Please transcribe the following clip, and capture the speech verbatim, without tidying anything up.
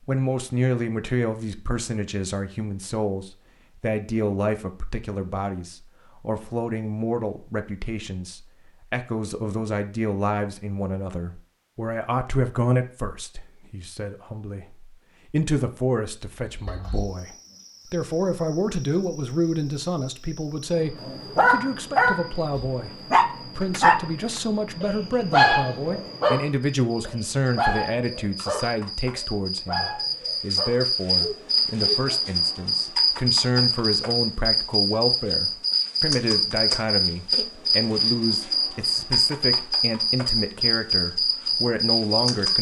When most nearly material of these personages are human souls, the ideal life of particular bodies, or floating mortal reputations, echoes of those ideal lives in one another. "Where I ought to have gone at first," he said humbly, "into the forest to fetch my boy." "Therefore, if I were to do what was rude and dishonest, people would say, 'What could you expect of a ploughboy? Prince ought to be just so much better bred than a ploughboy.'" An individual's concern for the attitude society takes towards him is therefore, in the first instance, concern for his own practical welfare. Primitive dichotomy, and would lose its specific and intimate character were it no longer